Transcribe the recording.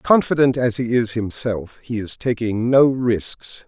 Confident as he is himself, he is taking no risks.